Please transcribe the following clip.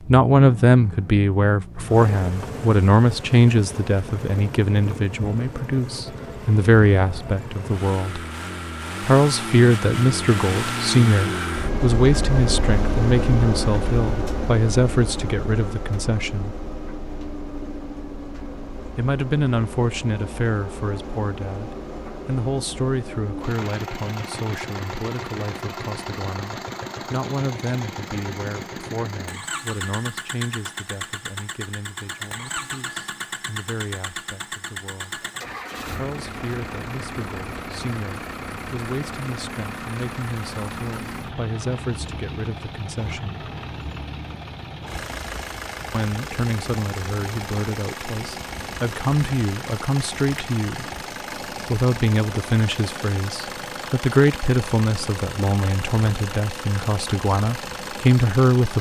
Not one of them could be aware of beforehand what enormous changes the death of any given individual may produce in the very aspect of the world. Charles feared that Mr. Gould, Sr., was wasting his strength and making himself ill by his efforts to get rid of the concession. It might have been an unfortunate affair for his poor dad, and the whole story threw a queer light upon the social and political life of Costaguana. Not one of them could be aware beforehand what enormous changes the death of any given individual may produce in the very aspect of the world. Charles feared that Mr. Gould, Sr., was wasting his strength and making himself ill by his efforts to get rid of the concession. When, turning suddenly to her, he blurted out twice, "I've come to you, I've come straight to you," without being able to finish his phrase. But the great pitifulness of that lonely and tormented death in Costaguana came to her with the